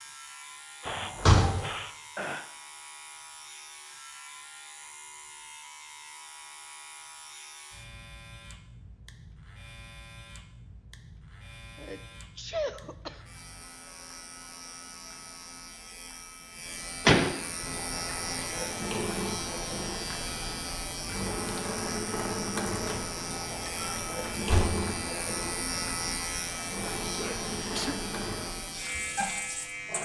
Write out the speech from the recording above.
(no speech)